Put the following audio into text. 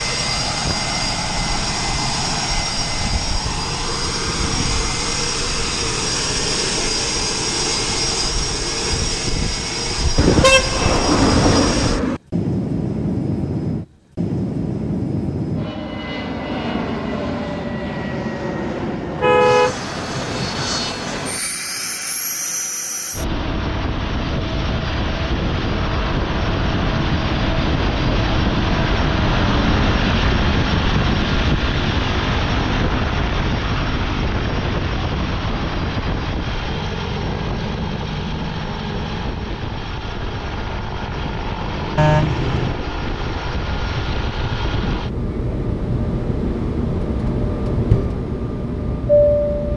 (no speech)